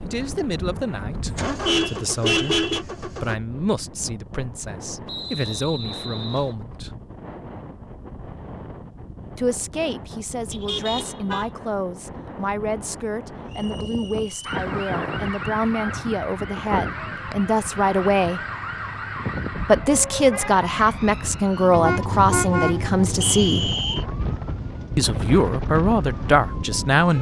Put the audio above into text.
It is the middle of the night, said the soldier, but I must see the princess, if it is only for a moment. To escape, he says he will dress in my clothes, my red skirt and the blue waist I wear, and the brown mantilla over the head, and thus ride away. But this kid's got a half-Mexican girl at the crossing that he comes to see. The of Europe are rather dark just now, and